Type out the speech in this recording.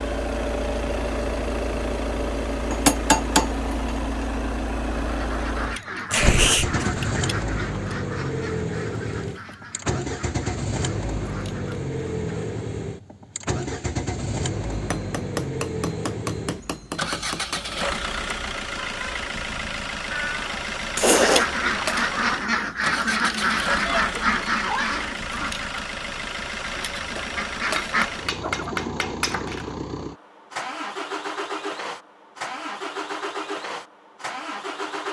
(no speech)